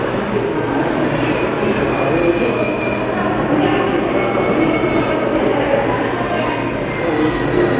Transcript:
(no speech)